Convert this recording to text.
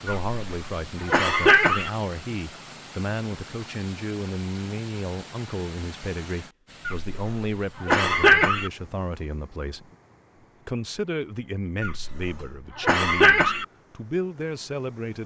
Though horribly frightened, he felt that for the hour he, the man with the Cochin Jew and the menial uncle in his pedigree, was the only representative of English authority in the place. Consider the immense labor of the Chinese to build their celebrated